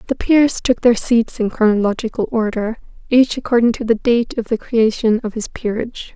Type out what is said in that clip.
The peers took their seats in chronological order, each according to the date of the creation of his peerage.